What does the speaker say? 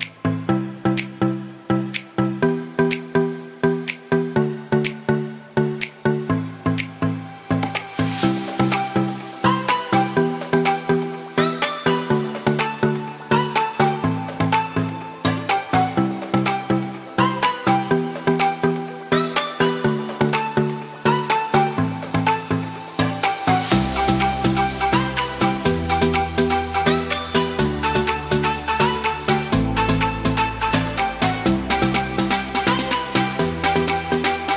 (no speech)